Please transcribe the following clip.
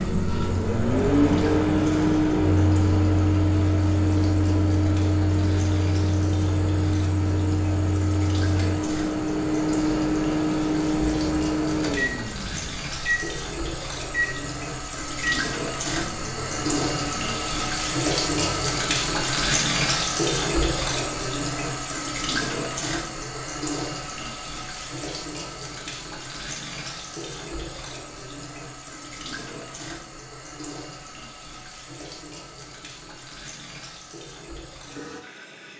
(no speech)